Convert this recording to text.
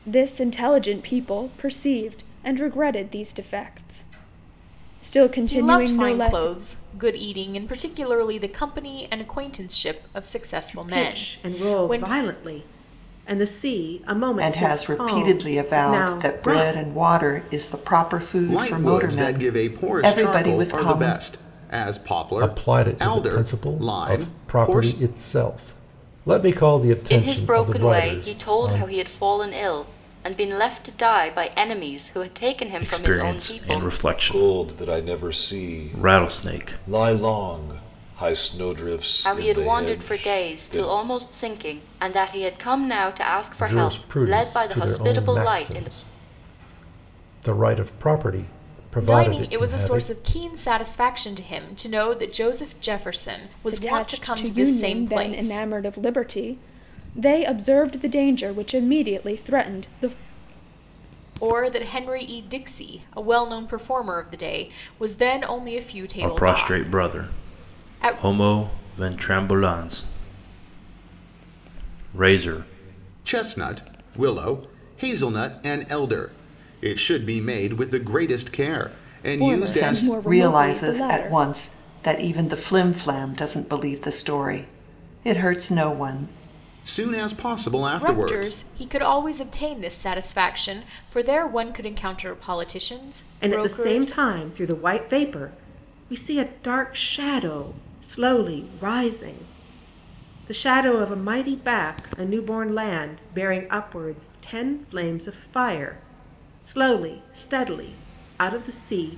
This intelligent people perceived and regretted these defects. Still continuing he loved fine clothes, good eating, and particularly the company and acquaintanceship of successful men. And roll violently, and the sea, a moment and has repeatedly avowed that bread and water is the proper food for motormen. That give a porous everybody with are the best, as poplar, applied it to alder, the principle lime, of property itself. Let me call the attention of the writers. In his broken way, he told how he had fallen ill and been left to die by enemies who had taken him from his own people. And reflection. Gold that I never see. Rattlesnake. Lie long, high snowdrifts. How he had wandered for days, till almost sinking, and that he had come now to ask for help, led by the hospitable light in the right of property. Dining, it was a source of keen satisfaction to him to know that Joseph Jefferson was wont to come to this same place. Then enamored of liberty, they observed the danger which immediately threatened the... Or that Henry E. Dixie, a well-known performer of the day, was then only a few tables off. A prostrate brother. Homo ventrambulans. Razor. Chestnut, willow, hazelnut, and elder. It should be made with the greatest care, and used as... realizes at once that even the flim-flam doesn't believe the story. It hurts no one. Soon as possible afterwards. Rectors, he could always obtain this satisfaction, for there one could encounter politicians, and brokers, at the same time, through the white vapor, we see a dark shadow slowly rising. The shadow of a mighty back, a newborn land, bearing upwards 10 flames of fire. Slowly, steadily, out of the sea,